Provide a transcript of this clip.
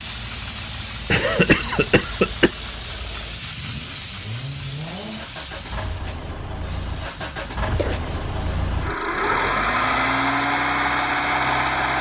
(no speech)